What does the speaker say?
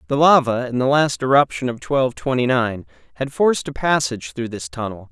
The lava in the last eruption of 1229 had forced a passage through this tunnel,